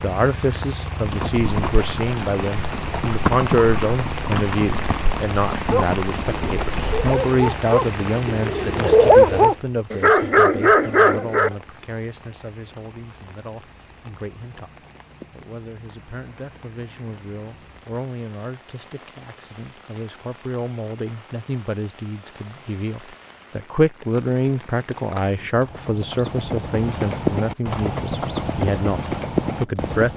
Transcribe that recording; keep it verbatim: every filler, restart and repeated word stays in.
The artifices of the seasons were seen by them from the conjuror's own point of view, and not from that of the spectators. Milbury's doubt of the young man's fitness to be the husband of Grace had been based but little on the precariousness of his holdings and little on Great Hintock; but whether his apparent deprivation was real, or only an artistic accident of his corporeal moulding, nothing but his deeds could reveal. That quick, glittering, practical eye, sharp for the surface of things and for nothing beneath it, he had not. Who could breath